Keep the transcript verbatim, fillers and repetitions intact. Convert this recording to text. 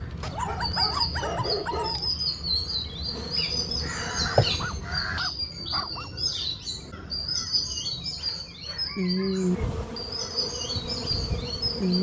Mm, mm.